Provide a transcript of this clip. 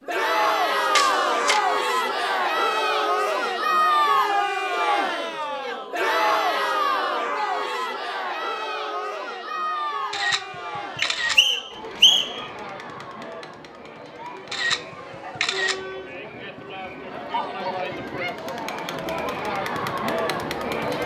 (no speech)